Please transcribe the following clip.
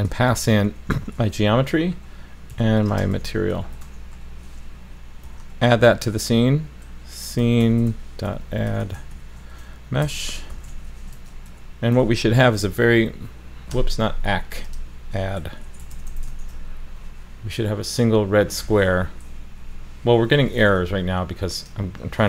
and pass in my geometry and my material. Add that to the scene. Scene.add mesh. And what we should have is a very, whoops, not add. We should have a single red square. Well, we're getting errors right now because I'm trying